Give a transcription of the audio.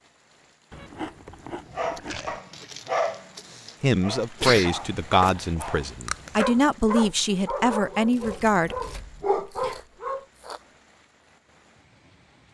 Hymns of praise to the gods in prison. I do not believe she had ever any regard